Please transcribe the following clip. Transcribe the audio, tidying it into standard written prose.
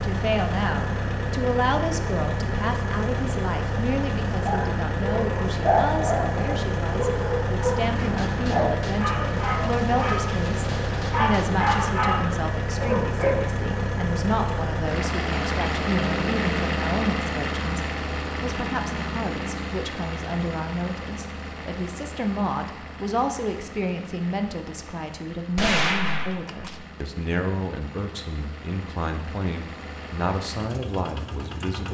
to fail now. To allow this girl to pass out of his life merely because he did not know who she was or where she was would stamp him a feeble adventurer. Lord Belpher's case, inasmuch as he took himself extremely seriously, and was not one of those who can extract humour even from their own misfortunes, was perhaps the hardest, which comes under our notice, that his sister Maud was also experiencing mental disquietude of no mean order. This narrow and irksome inclined plane, not a sign of life was visible